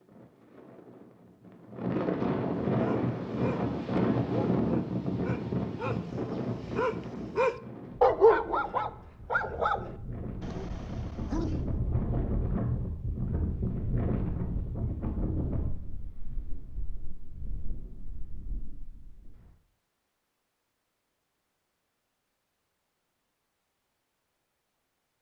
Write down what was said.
(no speech)